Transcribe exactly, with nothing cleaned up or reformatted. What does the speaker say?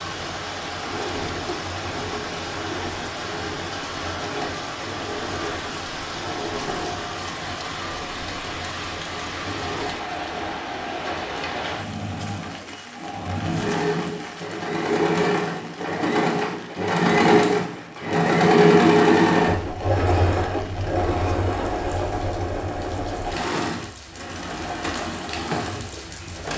(no speech)